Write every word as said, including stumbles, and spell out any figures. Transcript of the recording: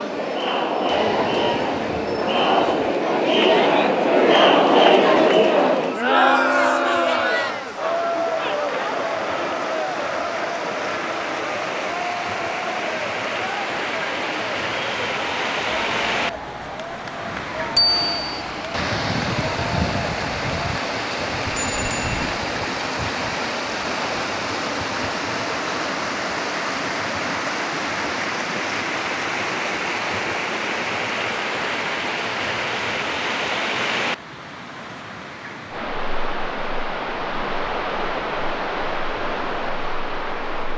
(no speech)